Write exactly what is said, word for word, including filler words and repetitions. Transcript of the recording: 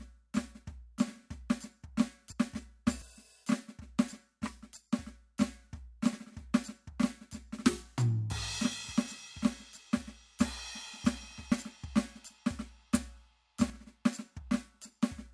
(no speech)